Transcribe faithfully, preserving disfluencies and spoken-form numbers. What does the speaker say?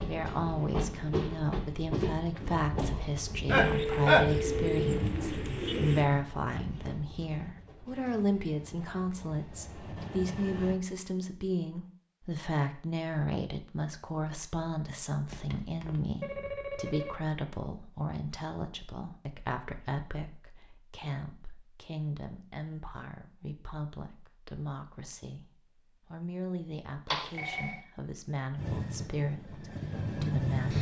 We are always coming up with the emphatic facts of history on private experience and verifying them here. What are Olympiads and consulates to these neighboring systems of being? The fact narrated must correspond to something in me to be credible or intelligible. Epic after epic, camp, kingdom, empire, republic, democracy, or merely the application of his manifold spirit to the man